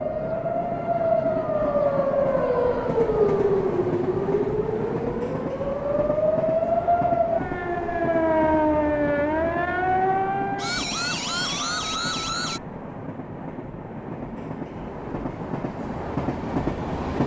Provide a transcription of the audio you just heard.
(no speech)